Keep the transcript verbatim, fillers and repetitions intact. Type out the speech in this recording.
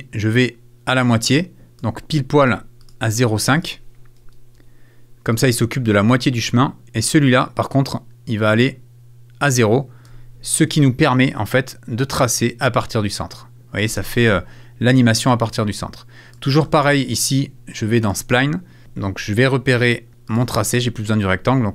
je vais à la moitié, donc pile poil à zéro virgule cinq. Comme ça, il s'occupe de la moitié du chemin. Et celui-là, par contre, il va aller à zéro, ce qui nous permet en fait de tracer à partir du centre. Vous voyez, ça fait euh, l'animation à partir du centre. Toujours pareil, ici, je vais dans Spline. Donc, je vais repérer mon tracé. J'ai plus besoin du rectangle. Donc,